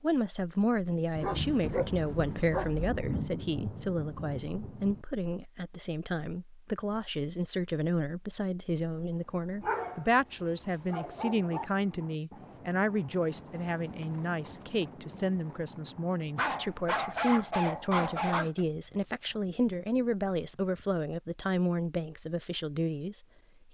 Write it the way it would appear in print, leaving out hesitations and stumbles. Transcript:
"One must have more than the eye of a shoemaker to know one pair from the other," said he, soliloquizing, and putting, at the same time, the goloshes in search of an owner beside his own in the corner. "The bachelors have been exceedingly kind to me, and I rejoiced at having a nice cake to send them Christmas morning." Such reports would seem to stem the torrent of new ideas, and effectually hinder any rebellious overflowing of the time-worn banks of official duties.